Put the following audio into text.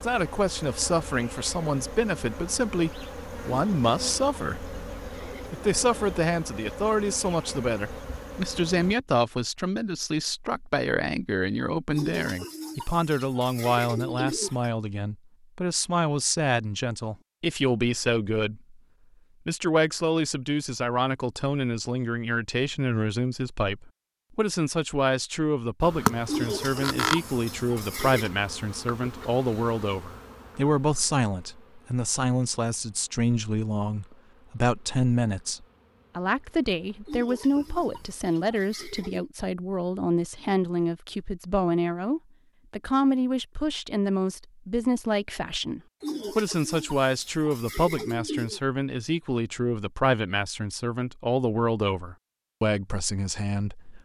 It's not a question of suffering for someone's benefit, but simply, one must suffer. If they suffer at the hands of the authorities, so much the better. Mr. Zamyatov was tremendously struck by your anger and your open daring. He pondered a long while and at last smiled again, but his smile was sad and gentle. If you'll be so good. Mr. Wegg slowly subdues his ironical tone and his lingering irritation and resumes his pipe. What is in such wise true of the public master and servant is equally true of the private master and servant all the world over. They were both silent, and the silence lasted strangely long, about 10 minutes. Alack the day, there was no poet to send letters to the outside world on this handling of Cupid's bow and arrow. The comedy was pushed in the most businesslike fashion. What is in such wise true of the public master and servant is equally true of the private master and servant all the world over. Wegg pressing his hand.